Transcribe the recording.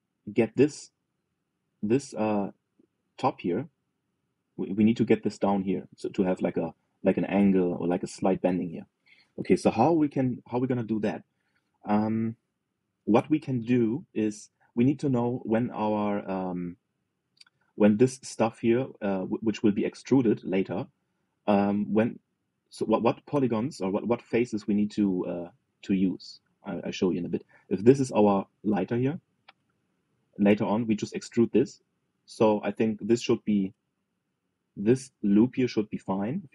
get this top here. We need to get this down here, so to have like an angle or like a slight bending here. Okay, so how are we gonna do that? What we can do is we need to know when this stuff here, which will be extruded later, what polygons or what faces we need to use. I'll show you in a bit. If this is our lighter here, later on we just extrude this. So I think this loop here should be fine.